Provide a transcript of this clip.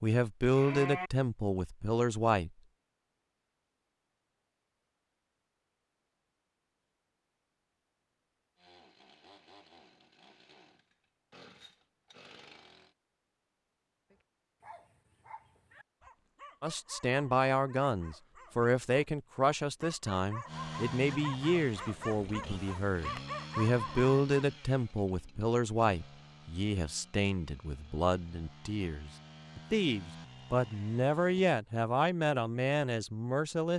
We have builded a temple with pillars white. Must stand by our guns, for if they can crush us this time, it may be years before we can be heard. We have builded a temple with pillars white. Ye have stained it with blood and tears. Thieves, but never yet have I met a man as merciless